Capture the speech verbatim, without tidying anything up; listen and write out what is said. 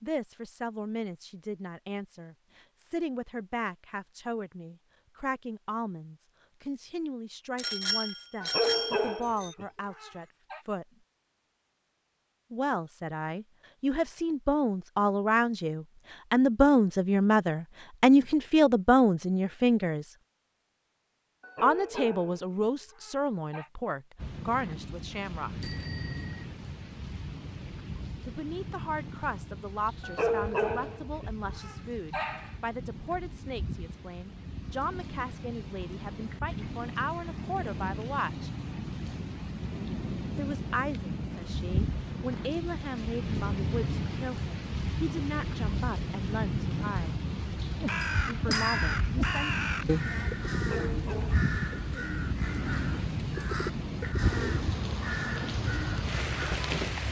This for several minutes she did not answer, sitting with her back half toward me, cracking almonds, continually striking one step with the ball of her outstretched foot. "Well," said I, "you have seen bones all around you, and the bones of your mother, and you can feel the bones in your fingers." On the table was a roast sirloin of pork, garnished with shamrock. Beneath the hard crust of the lobsters found a delectable and luscious food. "By the deported snakes," he explained, "John McCaskey and his lady have been fighting for an hour and a quarter by the watch. There was Isaac," says she, "when Abraham laid him on the wood to kill him, he did not jump up and run too high. And for Mavin, he sent